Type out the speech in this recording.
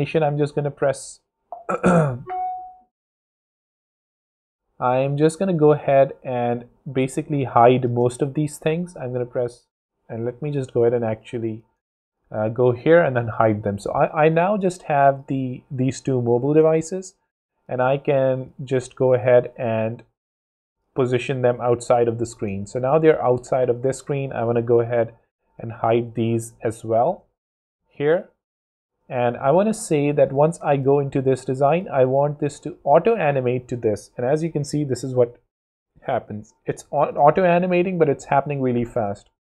I'm just going to press I'm just going to go ahead and basically hide most of these things. I'm going to press, and let me just go ahead and actually go here and then hide them. So I now just have these two mobile devices, and I can just go ahead and position them outside of the screen. So now they're outside of this screen. I want to go ahead and hide these as well here. And I want to say that once I go into this design, I want this to auto animate to this. And as you can see, this is what happens. It's auto animating, but it's happening really fast.